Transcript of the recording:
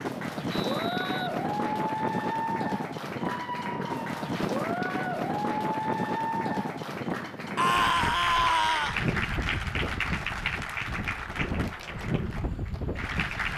(no speech)